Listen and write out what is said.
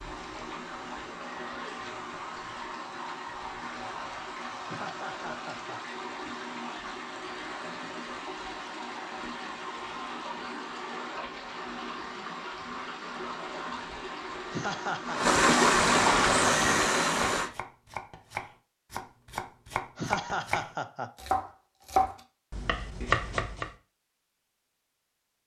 (no speech)